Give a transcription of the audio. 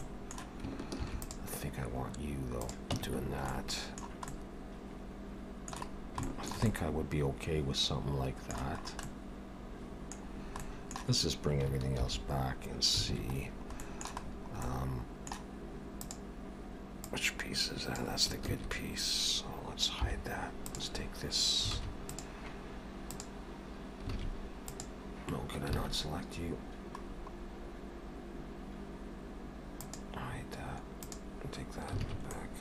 I think I want you, though, doing that. I think I would be okay with something like that. Let's just bring everything else back and see. Which piece is that? That's the good piece. So let's hide that. Let's take this. No, can I not select you? Hide that. Take that back.